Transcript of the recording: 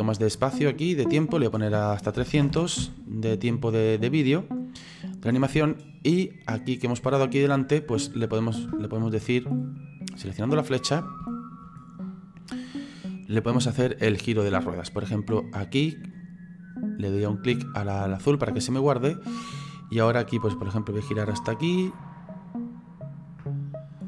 Más de espacio aquí, de tiempo, le voy a poner hasta 300 de tiempo de vídeo, de la animación. Y aquí que hemos parado aquí delante, pues le podemos decir, seleccionando la flecha, le podemos hacer el giro de las ruedas. Por ejemplo, aquí le doy a un clic al azul para que se me guarde. Y ahora aquí, pues por ejemplo, voy a girar hasta aquí.